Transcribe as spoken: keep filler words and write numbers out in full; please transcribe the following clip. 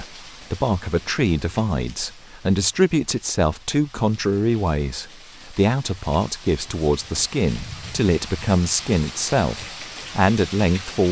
The bark of a tree divides and distributes itself two contrary ways. The outer part gives towards the skin till it becomes skin itself, and at length falls